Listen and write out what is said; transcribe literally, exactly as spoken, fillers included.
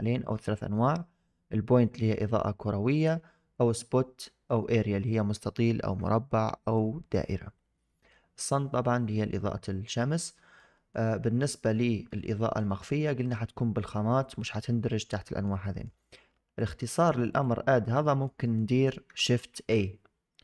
حالين أو ثلاث أنواع. البوينت اللي هي إضاءة كروية، أو سبوت، أو اريا اللي هي مستطيل أو مربع أو دائرة. الصن طبعا اللي هي إضاءة الشمس. آه بالنسبة للإضاءة المخفية قلنا حتكون بالخامات، مش حتندرج تحت الأنواع هذين. الاختصار للأمر اد هذا ممكن ندير شيفت A.